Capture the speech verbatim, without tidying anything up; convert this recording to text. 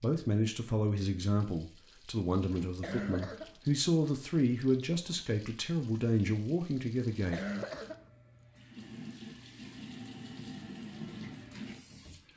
Both managed to follow his example, to the wonderment of the footman, who saw the three who had just escaped a terrible danger walking to the gate.